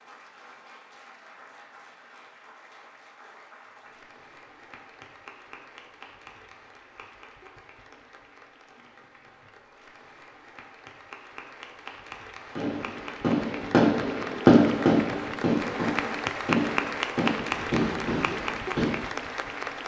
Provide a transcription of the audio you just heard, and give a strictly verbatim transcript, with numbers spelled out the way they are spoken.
(no speech)